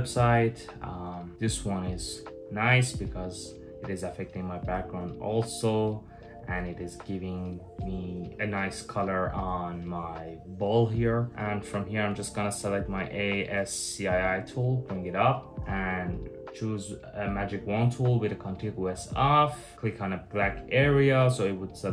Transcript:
website. This one is nice because it is affecting my background also, and it is giving me a nice color on my ball here. And from here I'm just gonna select my ASCII tool, bring it up, and choose a magic wand tool with a contiguous off. Click on a black area so it would select